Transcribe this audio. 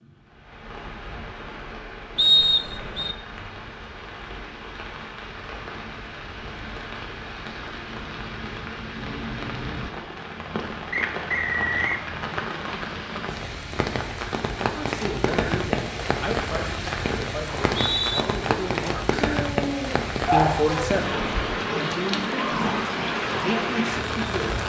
Let's see, let me think here. I would probably how old were we born? 1847. 1856. 1864.